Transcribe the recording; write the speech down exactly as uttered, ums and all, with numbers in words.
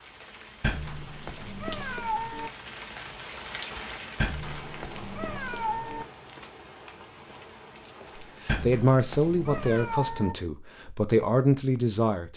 They admire solely what they are accustomed to, but they ardently desire